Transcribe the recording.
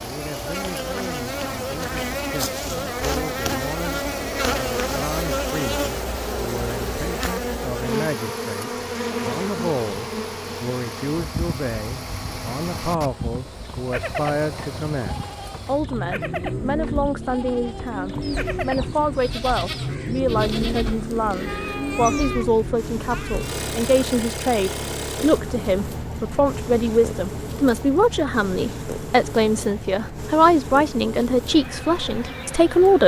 Refuse to obey on the powerful who aspire to command. Older men of long standing in the town, men of far greater wealth, realised his heading to land, while his was all floating capital, engaged in his trade, looked to him for prompt, ready wisdom. It must be Roger Hamley, exclaimed Cynthia, her eyes brightening and her cheeks flushing. He's taken orders.